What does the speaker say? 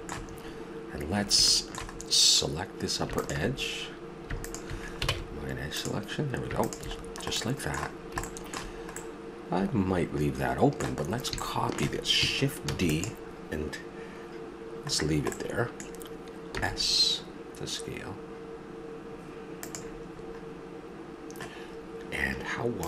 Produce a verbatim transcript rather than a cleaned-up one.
And let's select this upper edge. Line edge selection. There we go. Just like that. I might leave that open, but let's copy this. Shift D and let's leave it there. S to scale. And how